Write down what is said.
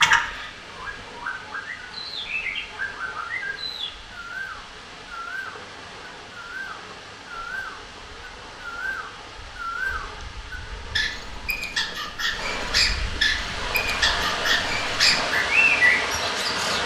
(no speech)